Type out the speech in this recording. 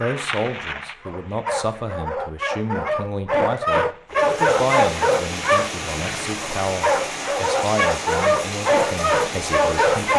Those soldiers who would not suffer him to assume the kingly title stood by him when he entered the next tower, as high as young English king as he was.